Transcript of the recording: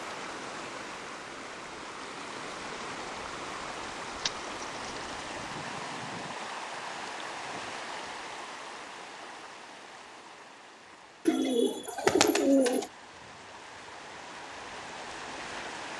(no speech)